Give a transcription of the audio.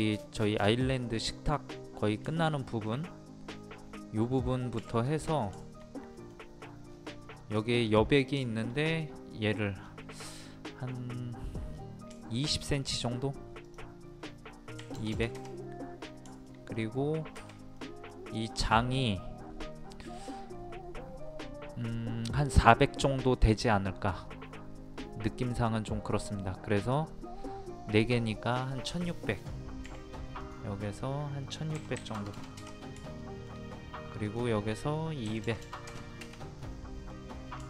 저희 아일랜드 식탁 거의 끝나는 부분, 이 부분부터 해서 여기에 여백이 있는데 얘를 한 20cm 정도? 200. 그리고 이 장이 한 400 정도 되지 않을까, 느낌상은 좀 그렇습니다. 그래서 4개니까 한 1600, 여기서 한 1600 정도, 그리고 여기서 200,